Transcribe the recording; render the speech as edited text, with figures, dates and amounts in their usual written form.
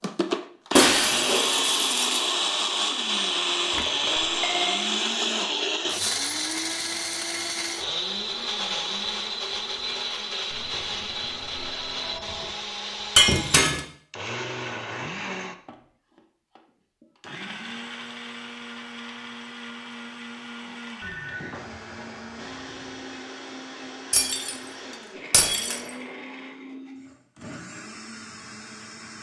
(no speech)